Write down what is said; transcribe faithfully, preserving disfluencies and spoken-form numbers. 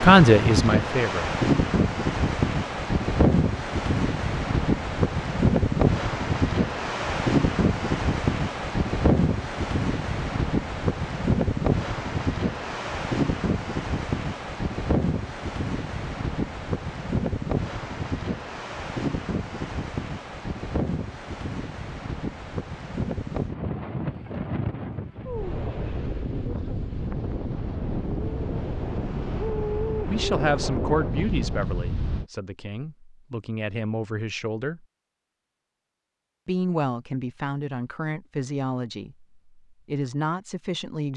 Kanda is my favorite. "We shall have some court beauties, Beverly," said the king, looking at him over his shoulder. Being well can be founded on current physiology. It is not sufficiently